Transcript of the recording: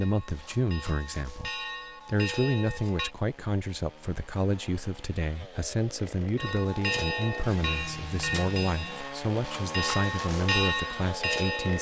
the month of June, for example. There is really nothing which quite conjures up for the college youth of today a sense of the mutability and impermanence of this mortal life so much as the sight of a member of the class of 1860